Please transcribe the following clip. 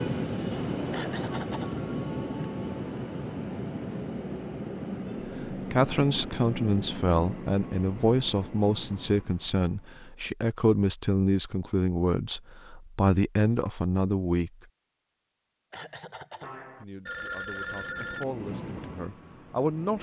Catherine's countenance fell, and in a voice of most sincere concern she echoed Miss Tilney's concluding words, "By the end of another week." Continued the other without at all listening to her. "I would not